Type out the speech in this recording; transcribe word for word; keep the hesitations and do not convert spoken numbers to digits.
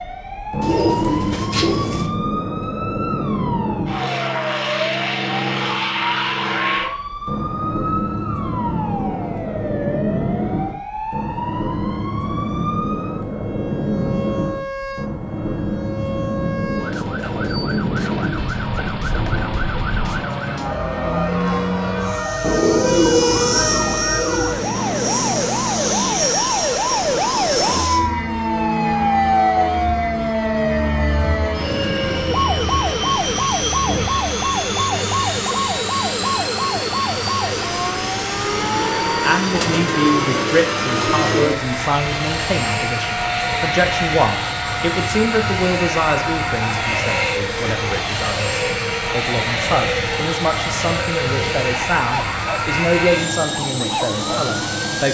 And if need be, with grips and cartwheels and signage maintain our position. Objection one. It would seem that the will desires all things to be set free, whatever it desires. Take a look inside, inasmuch as something in which there is sound is no greater than something in which there is colour.